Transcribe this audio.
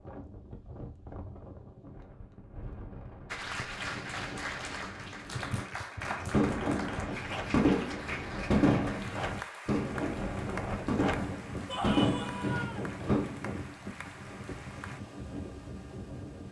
(no speech)